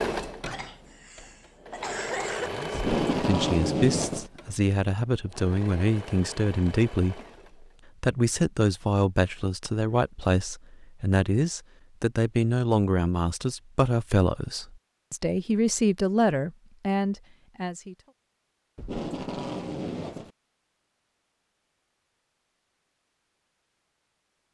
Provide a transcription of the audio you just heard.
clenching his fists, as he had a habit of doing when anything stirred him deeply, that we set those vile bachelors to their right place, and that is, that they be no longer our masters, but our fellows. Next day he received a letter, and, as he told